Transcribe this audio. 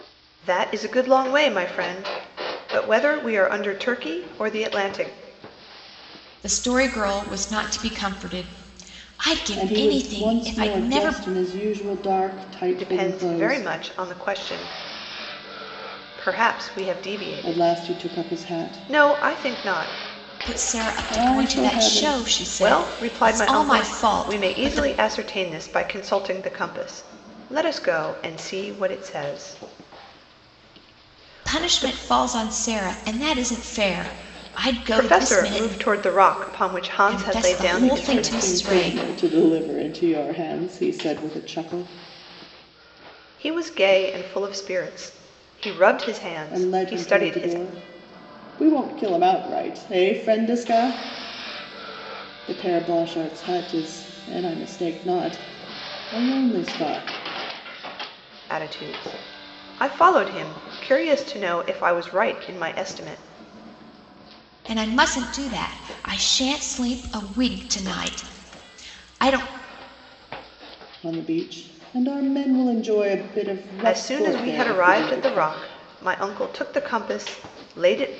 That is a good long way, my friend, but whether we are under Turkey or the Atlantic. The Story Girl was not to be comforted. I'd give anything if I'd never... in his usual dark, tight depends very much on the question. Perhaps we have deviated. At last he took up his hat. No, I think not. Put Sarah up to going to that show, she said. Well, replied my uncle, all my fault. We may easily ascertain this by consulting the compass. Let us go and see what it says. Punishment falls on Sarah, and that isn't fair. I'd go Professor this minute moved toward the rock upon which Hans had laid down his thing to Mrs. Ray. To deliver into your hands, he said with a chuckle. He was gay and full of spirits. He rubbed his hands. And led he studied his... We won't kill him outright, eh, friend Diska? The Père Blanchard's hut is, and I mistake not, a lonely spot. Attitudes. I followed him, curious to know if I was right in my estimate. And I mustn't do that. I shan't sleep a wink tonight. I don't... On the beach, and our men will enjoy a bit of... As soon as we had arrived at the rock, my uncle took the compass, laid it